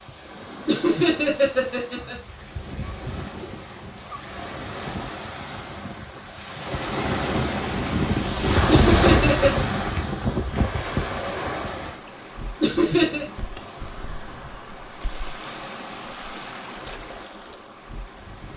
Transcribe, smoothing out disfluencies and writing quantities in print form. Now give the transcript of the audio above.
(no speech)